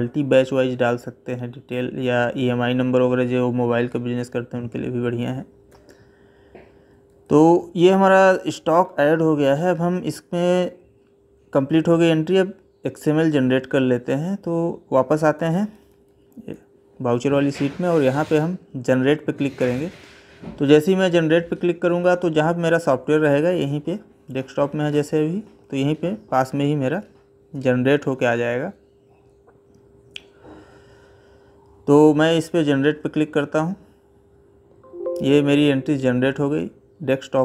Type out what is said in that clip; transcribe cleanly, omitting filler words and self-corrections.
Multi batch wise डाल सकते हैं डिटेल, या EMI नंबर वगैरह जो मोबाइल का बिज़नेस करते हैं उनके लिए भी बढ़िया है। तो ये हमारा स्टॉक ऐड हो गया है। अब हम इसमें कंप्लीट हो गई एंट्री। अब XML जनरेट कर लेते हैं। तो वापस आते हैं वाउचर वाली सीट में और यहाँ पे हम जनरेट पे क्लिक करेंगे। तो जैसे ही मैं जनरेट पे क्लिक करूँगा तो जहाँ पे मेरा सॉफ्टवेयर रहेगा यहीं पे डेस्कटॉप में है जैसे अभी, तो यहीं पे पास में ही मेरा जनरेट होके आ जाएगा। तो मैं इस पे जनरेट पे क्लिक करता हूँ, ये मेरी एंट्री जनरेट हो गई डेस्कटॉप